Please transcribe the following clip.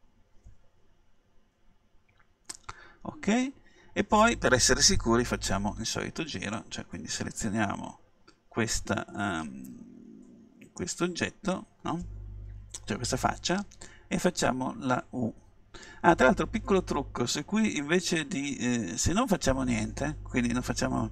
Ok, e poi per essere sicuri facciamo il solito giro, cioè quindi selezioniamo questo oggetto, no? Cioè questa faccia, e facciamo la U. Tra l'altro, piccolo trucco, se qui invece di se non facciamo niente, quindi non facciamo